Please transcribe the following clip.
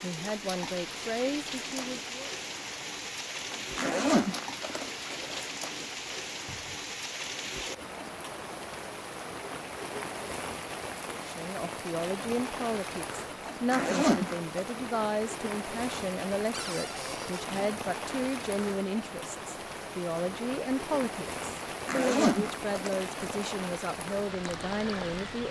We had one deep freeze which he was of theology and politics. Nothing could have been better devised to impassion an electorate which had but two genuine interests, theology and politics, all of which Bradlaugh's position was upheld in the dining room of the